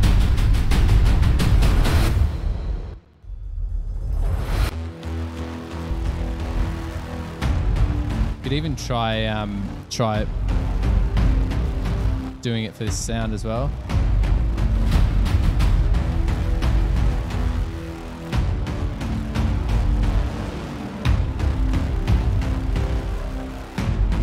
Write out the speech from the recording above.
Could even try doing it for this sound as well.